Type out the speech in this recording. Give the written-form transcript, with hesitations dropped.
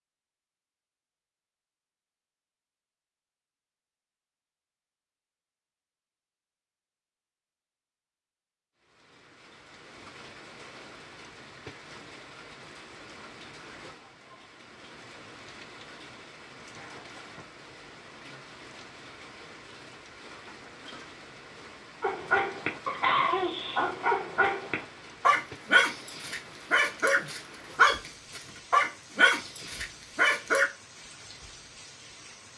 (no speech)